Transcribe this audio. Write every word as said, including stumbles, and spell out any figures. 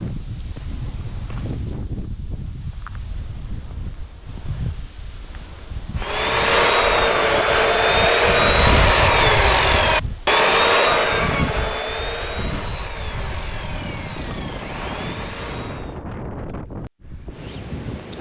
(no speech)